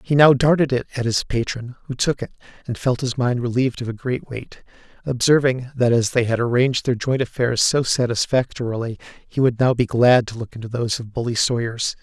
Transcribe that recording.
He now darted it at his patron, who took it, and felt his mind relieved of a great weight, observing that as they had arranged their joint affairs so satisfactorily, he would now be glad to look into those of Bully Sawyer's.